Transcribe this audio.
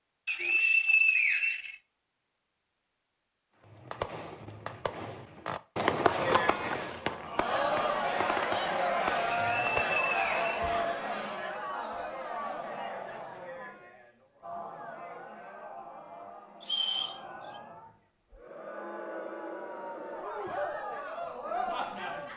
(no speech)